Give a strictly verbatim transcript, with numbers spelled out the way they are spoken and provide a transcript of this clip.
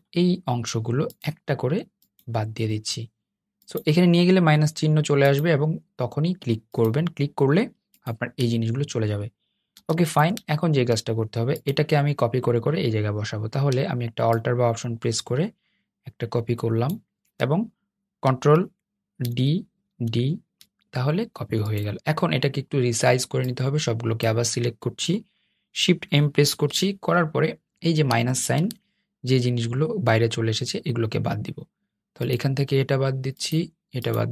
এই অংশগুলো একটা করে বাদ দিয়ে দিচ্ছি। সো এখানে নিয়ে গেলে মাইনাস চিহ্ন চলে আসবে এবং তখনই ক্লিক করবেন, ক্লিক করলে আপনার এই জিনিসগুলো চলে যাবে। ওকে ফাইন, এখন যে কাজটা করতে হবে এটাকে আমি কপি করে করে এই জায়গায় বসাবো। তাহলে আমি একটা অল্টার বা অপশন প্রেস করে একটা কপি করলাম এবং কন্ট্রোল ডি ডি, তাহলে কপি হয়ে গেল। এখন এটাকে একটু রিসাইজ করে নিতে হবে, সবগুলোকে আবার সিলেক্ট করছি, শিফট এম প্রেস করছি, করার পরে এই যে মাইনাস সাইন যে জিনিসগুলো বাইরে চলে এসেছে এগুলোকে বাদ দিব। তাহলে এখান থেকে এটা বাদ দিচ্ছি, এটা বাদ